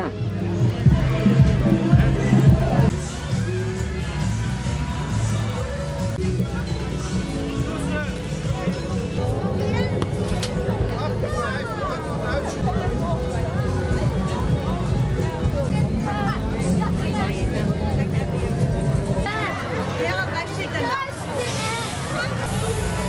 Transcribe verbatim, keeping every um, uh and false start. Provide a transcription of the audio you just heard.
(no speech)